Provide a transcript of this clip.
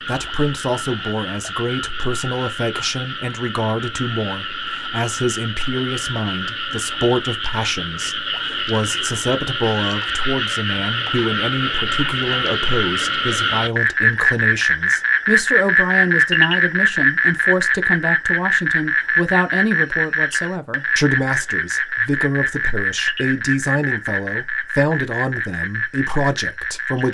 That prince also bore as great personal affection and regard to Moore, as his imperious mind, the sport of passions, was susceptible of towards a man who in any particular opposed his violent inclinations. Mr. O'Brien was denied admission and forced to come back to Washington without any report whatsoever. Richard Masters, vicar of the parish, a designing fellow, founded on them a project from which